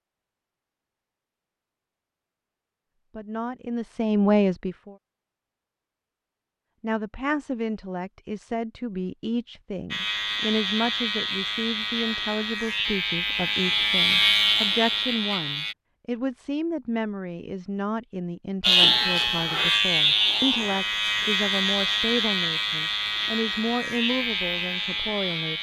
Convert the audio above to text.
but not in the same way as before. Now the passive intellect is said to be each thing, inasmuch as it receives the intelligible speeches of each thing. Objection 1. It would seem that memory is not in the intellectual part of the soul. Intellect is of a more stable nature and is more immovable than corporeal nature.